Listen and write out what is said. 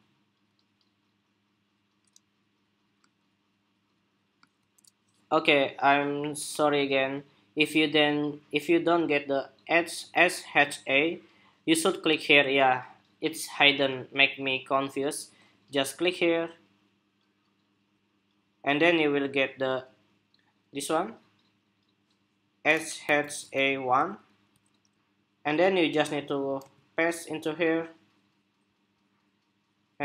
Okay, I'm sorry again. If you don't get the SSHA, you should click here. Yeah, it's hidden, make me confused. Just click here, and then you will get this one, SHA1, and then you just need to paste into here.